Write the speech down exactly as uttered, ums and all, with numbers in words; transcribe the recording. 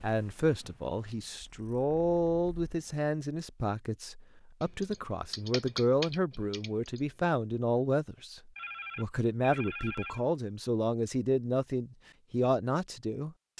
And first of all, he strolled with his hands in his pockets up to the crossing where the girl and her broom were to be found in all weathers. What could it matter what people called him, so long as he did nothing he ought not to do?